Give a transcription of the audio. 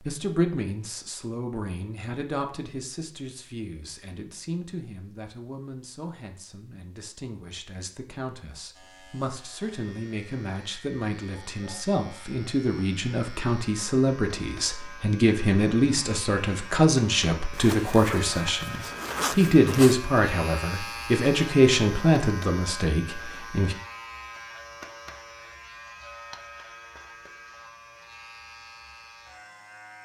Mr. Bridmain's slow brain had adopted his sister's views, and it seemed to him that a woman so handsome and distinguished as the Countess must certainly make a match that might lift himself into the region of county celebrities, and give him at least a sort of cousinship to the Quarter Sessions. He did his part, however. If education planted the mistake,